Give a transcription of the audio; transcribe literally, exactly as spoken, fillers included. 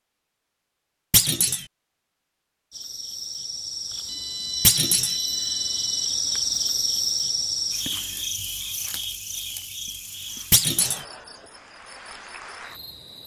(no speech)